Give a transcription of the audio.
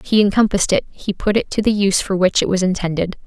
He encompassed it, he put it to the use for which it was intended.